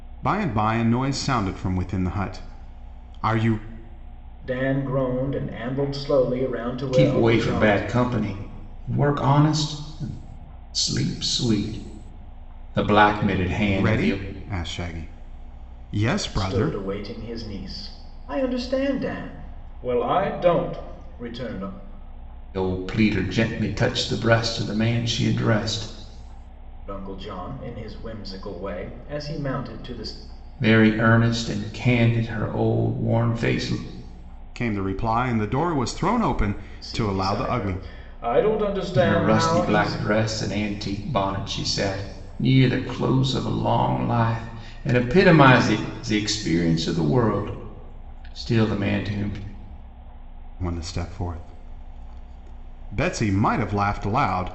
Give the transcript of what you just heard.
By and by a noise sounded from within the hut. "Are you—" Dan groaned and ambled slowly around to where... Keep away from bad company. Work honest and sleep sweet. The black-mitted hand... "Ready?" asked Shaggy. "Yes, brother." Stood awaiting his niece. "I understand, Dan." "Well, I don't," returned the old pleader gently touched the breast of the man she addressed. Uncle John, in his whimsical way, as he mounted to the... Very earnest and candid her old, worn face... came the reply, and the door was thrown open to allow the ugly... "I don't understand how..." In her rusty black dress and antique bonnet she sat, near the close of a long life, and epitomized the experience of the world. Still the man to whom... wanted to step forth. Betsy might have laughed aloud,